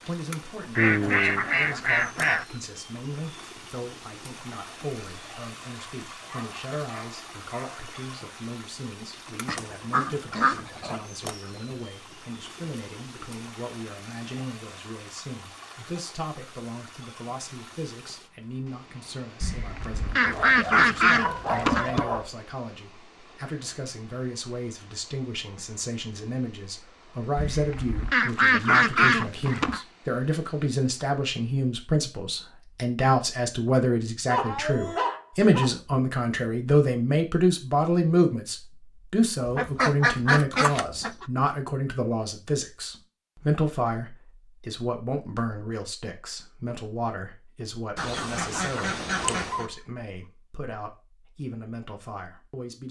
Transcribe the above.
Point is important. What is called thought consists mainly, though I think not wholly, of inner speech. When we shut our eyes and call up pictures of familiar scenes, we usually have no difficulty, so long as we remain awake and discriminating between what we are imagining and what is really seen. If this topic belongs to the philosophy of physics, it need not concern us in our present manual of psychology. After discussing various ways of distinguishing sensations and images, arrives at a view which is a modification of Hume's. There are difficulties in establishing Hume's principles, and doubts as to whether it is exactly true. Images, on the contrary, though they may produce bodily movements, do so according to mnemic laws, not according to the laws of physics. Mental fire is what won't burn real sticks. Mental water is what won't necessarily, though of course it may, put out even a mental fire. Always be